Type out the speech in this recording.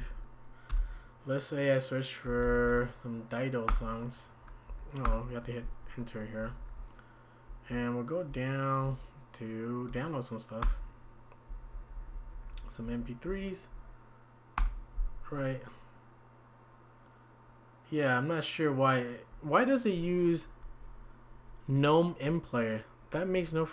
Let's say I search for some Dido songs. Oh, we have to hit enter here. And we'll go down to download some stuff. Some MP3s. Right. Yeah, I'm not sure why. Why does it use GNOME M Player? That makes no